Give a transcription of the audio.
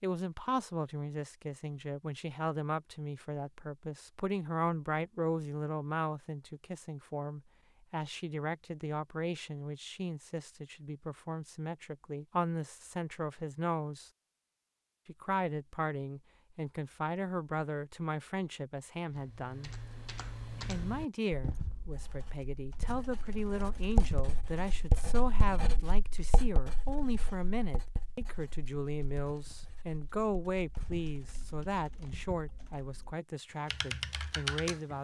It was impossible to resist kissing Jip when she held him up to me for that purpose, putting her own bright rosy little mouth into kissing form as she directed the operation, which she insisted should be performed symmetrically on the center of his nose. She cried at parting and confided her brother to my friendship as Ham had done. "And my dear," whispered Peggotty, "tell the pretty little angel that I should so have liked to see her, only for a minute. Take her to Julia Mills, and go away, please." So that, in short, I was quite distracted and raved about